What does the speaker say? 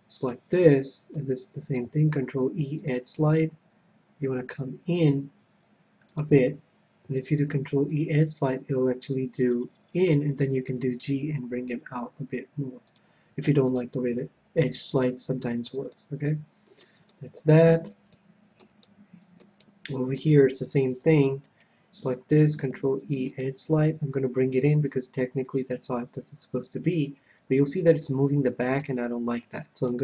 select this, and this is the same thing, Control E, Edge Slide. You want to come in a bit, and if you do Control E, Edge Slide, it will actually do in, and then you can do G and bring him out a bit more if you don't like the way that Edge Slide sometimes works. Okay, that's that. Over here it's the same thing. Select this, Control E, Edge Slide. I'm going to bring it in because technically that's how this is supposed to be, but you'll see that it's moving the back and I don't like that, so I'm going